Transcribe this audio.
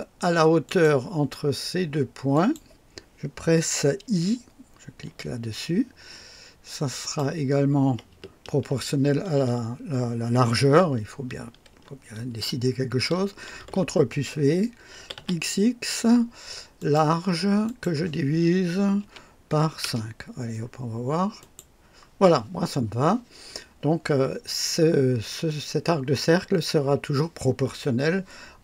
à la hauteur entre ces deux points. Je presse I, je clique là-dessus. Ça sera également proportionnel à la largeur. Il faut bien décider quelque chose. CTRL plus V, XX, large, que je divise par 5. Allez, hop, on va voir. Voilà, moi ça me va. Donc cet arc de cercle sera toujours proportionnel